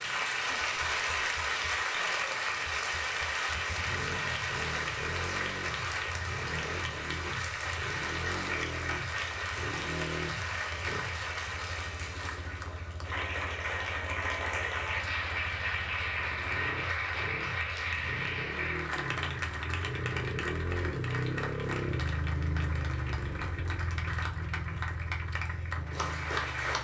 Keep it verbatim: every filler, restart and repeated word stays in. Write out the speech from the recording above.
(no speech)